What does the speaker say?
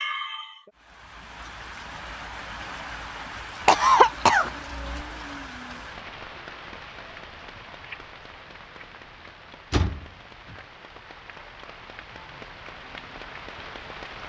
(no speech)